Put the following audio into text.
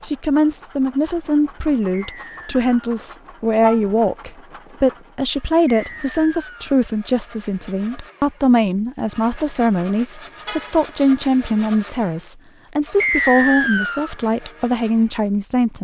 She commenced the magnificent prelude to Handel's Where'er You Walk. But as she played it, her sense of truth and justice intervened. Art Domain, as master of ceremonies, had sought Jane Champion on the terrace, and stood before her in the soft light of the hanging Chinese lantern.